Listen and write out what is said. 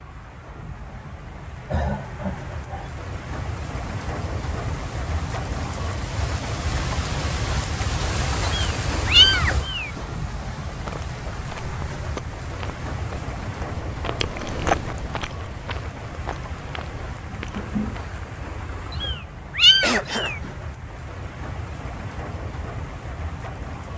(no speech)